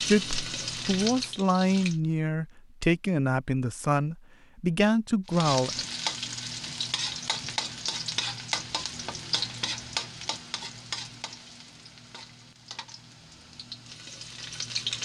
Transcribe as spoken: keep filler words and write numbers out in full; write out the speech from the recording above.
that was lying near taking a nap in the sun began to growl.